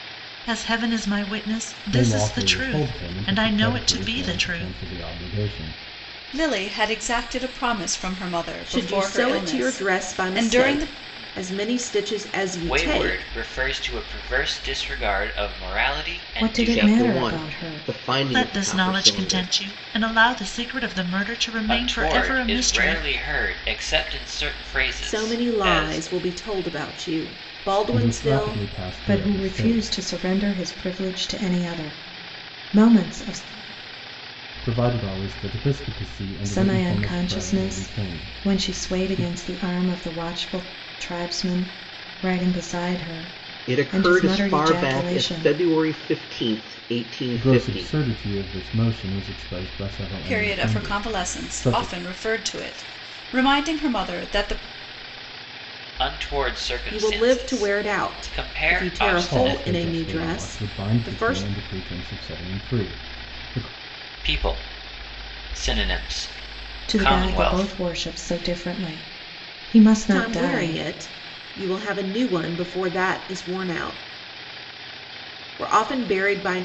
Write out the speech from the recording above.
As heaven is my witness, this is the truth, and I know it to be the truth. Milly had exacted a promise from her mother before her illness. Should you sew it to your dress by mistake, as many stitches as you take. Wayward refers to a perverse disregard of morality and duty. What did it matter about her? Let this knowledge content you, and allow the secret of the murder to remain forever a mystery. Is rarely heard except in certain phrases. So many lies will be told about you. Baldwinsville, but who refused to surrender his privilege to any other. Moments of provided always that episcopacy and semi-unconsciousness, when she swayed against the arm of the watchful tribesman riding beside her. It occurred as far back as February 15th, 1850. The gross absurdity of this motion was exposed by several period of her convalescence often referred to it, reminding her mother that the untoward circumstances. You will live to wear it out. Compare if you tear a hole in a new dress, the first people. Synonyms. To the God that both worship so differently. He must not die. Wearing it, you will have a new one before that is worn out. We're often buried by